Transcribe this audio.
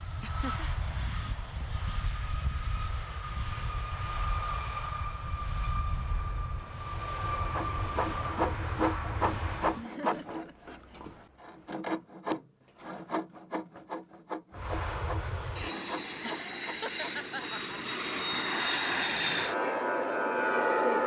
(no speech)